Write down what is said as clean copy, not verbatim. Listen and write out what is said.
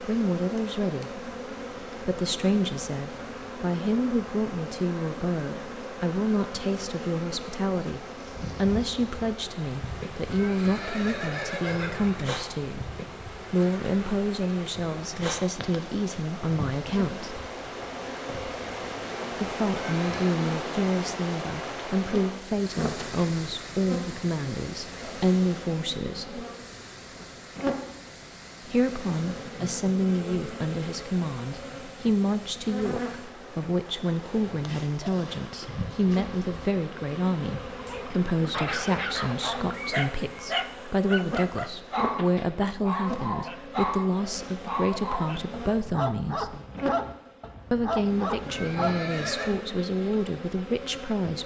Bring whatever is ready." But the stranger said, "By him who brought me to your abode, I will not taste of your hospitality, unless you pledge to me that you will not permit me to be an encumbrance to you, nor impose on yourselves the necessity of eating on my account." The thought made Yumi more furious than ever, and proved fatal to almost all the commanders and their forces. Hereupon, assembling the youth under his command, he marched to York, of which, when Coelbren had intelligence, he met with a very great army, composed of Saxons, Scots, and Picts, by the river Douglas, where a battle happened, with the loss of the greater part of both armies. Whoever gained the victory in one of these sports was awarded with a rich prize